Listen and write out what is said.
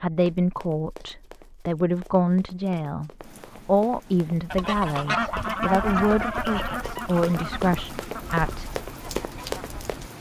Had they been caught, they would have gone to jail, or even to the gallows, without a word of protest or indiscretion. At